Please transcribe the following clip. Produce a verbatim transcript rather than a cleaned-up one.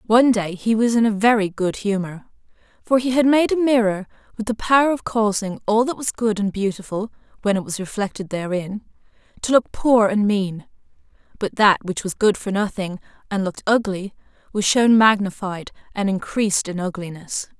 One day he was in a very good humour, for he had made a mirror with the power of causing all that was good and beautiful, when it was reflected therein, to look poor and mean. But that which was good for nothing and looked ugly was shown magnified and increased in ugliness.